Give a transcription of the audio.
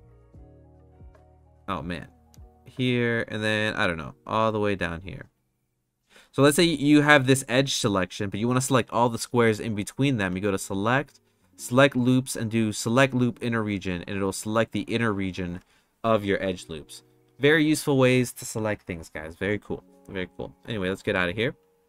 Oh man, here, and then I don't know, all the way down here. So let's say you have this edge selection, but you want to select all the squares in between them. You go to select loops, and do select loop inner region, and it'll select the inner region of your edge loops. Very useful ways to select things, guys. Very cool. Very cool. Anyway, let's get out of here.